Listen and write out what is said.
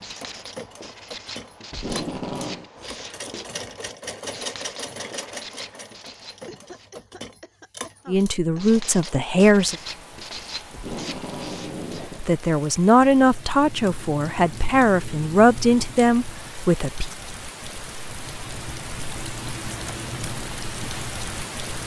Into the roots of the hairs that there was not enough tacho for had paraffin rubbed into them with a